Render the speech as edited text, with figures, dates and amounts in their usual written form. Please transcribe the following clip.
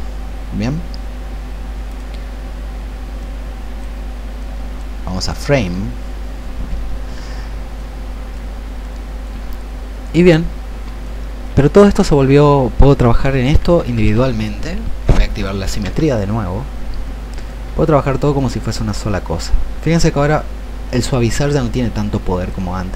Bien, vamos a frame y bien, pero todo esto se volvió, puedo trabajar en esto individualmente. Voy a activar la simetría de nuevo. Puedo trabajar todo como si fuese una sola cosa. Fíjense que ahora el suavizar ya no tiene tanto poder como antes.